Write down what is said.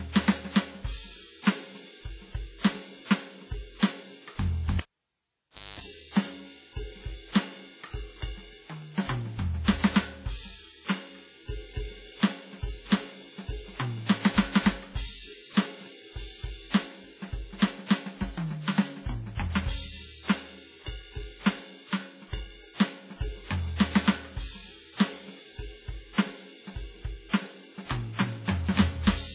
(no speech)